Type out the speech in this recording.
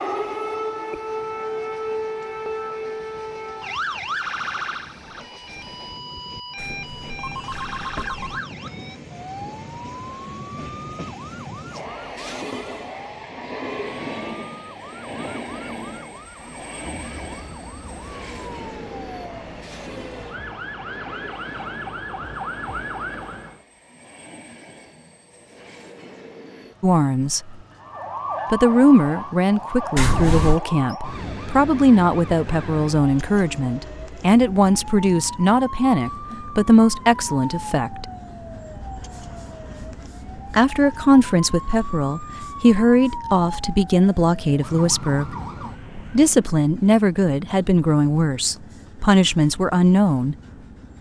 Worms. But the rumor ran quickly through the whole camp, probably not without Pepperell's own encouragement, and at once produced not a panic, but the most excellent effect. After a conference with Pepperell, he hurried off to begin the blockade of Louisbourg. Discipline, never good, had been growing worse. Punishments were unknown.